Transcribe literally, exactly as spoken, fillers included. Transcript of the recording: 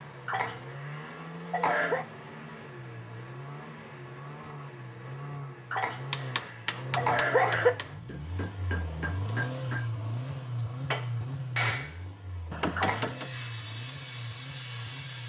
(no speech)